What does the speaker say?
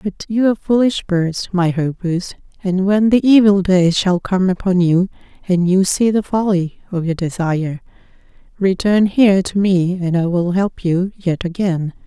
But you are foolish birds, my hopers, and when the evil days shall come upon you, and you see the folly of your desire, return here to me, and I will help you yet again.